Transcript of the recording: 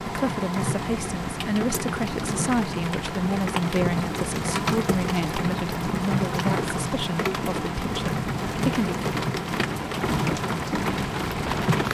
Cliffordham was Sir Hastings, an aristocratic society in which the manners endearing of this extraordinary man permitted him to mingle without suspicion of repulsion. Piccaninny.